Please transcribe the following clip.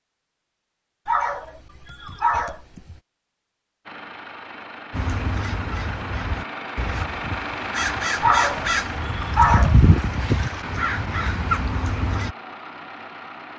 (no speech)